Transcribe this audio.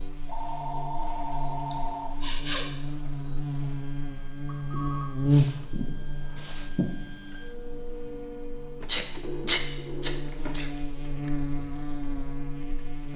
Check, check, check, check.